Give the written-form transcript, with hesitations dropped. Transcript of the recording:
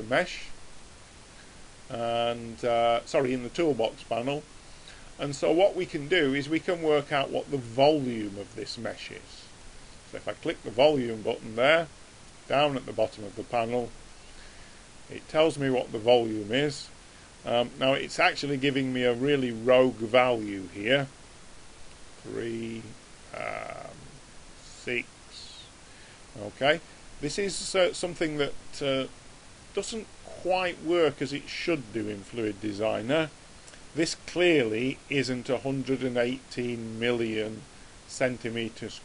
the mesh, and in the toolbox panel. And so what we can do is we can work out what the volume of this mesh is. So if I click the volume button there, down at the bottom of the panel, it tells me what the volume is. Now it's actually giving me a really rogue value here, 3, 6. Okay, this is something that doesn't quite work as it should do in Fluid Designer. This clearly isn't 118 million centimetres